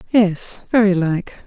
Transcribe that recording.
Yes, very like.